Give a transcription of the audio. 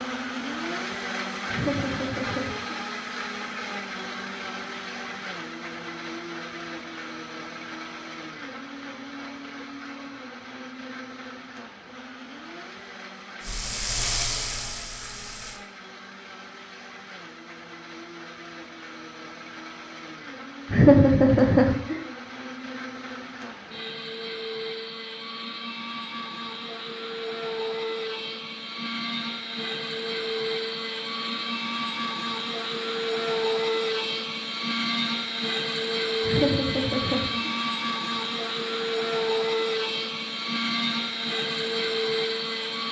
(no speech)